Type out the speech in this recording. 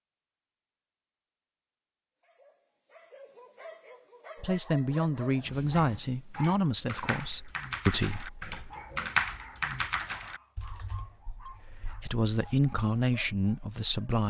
Place them beyond the reach of anxiety, anonymously of course. It was the incarnation of the sublime.